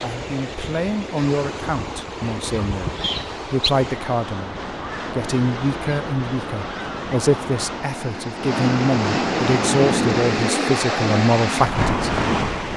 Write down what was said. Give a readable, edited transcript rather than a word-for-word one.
"I've been playing on your account, Monseigneur," replied the Cardinal, getting weaker and weaker, as if this effort of giving money had exhausted all his physical and moral faculties.